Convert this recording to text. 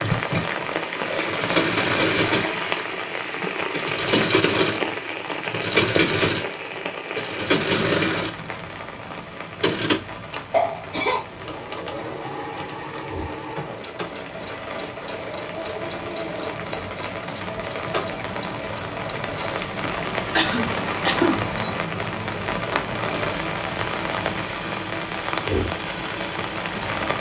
(no speech)